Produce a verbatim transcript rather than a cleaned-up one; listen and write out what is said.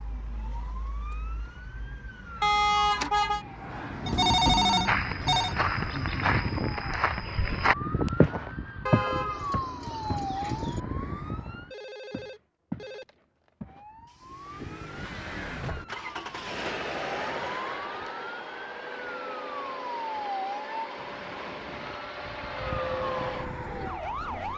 (no speech)